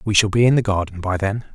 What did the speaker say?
We shall be in the garden by then.